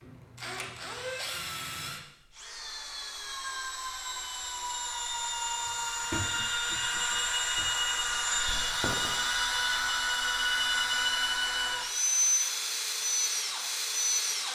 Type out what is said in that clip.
(no speech)